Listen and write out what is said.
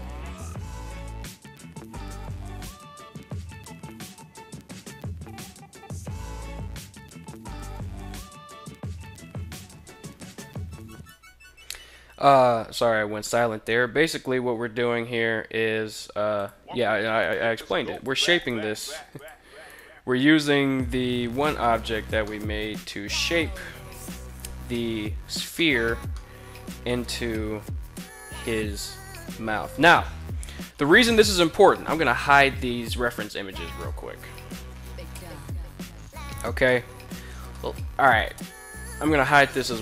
Sorry, I went silent there. Basically, what we're doing here is, yeah, I explained it. We're shaping this. We're using the one object that we made to shape the sphere into his mouth. Now, the reason this is important, I'm going to hide these reference images real quick. Okay? Well, alright. I'm going to hide this as